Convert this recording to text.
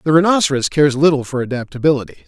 The rhinoceros cares little for adaptability.